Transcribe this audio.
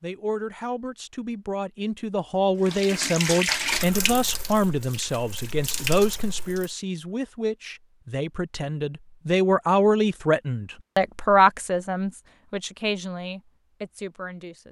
They ordered halberds to be brought into the hall where they assembled, and thus armed themselves against those conspiracies with which they pretended they were hourly threatened. Like paroxysms, which occasionally it superinduces.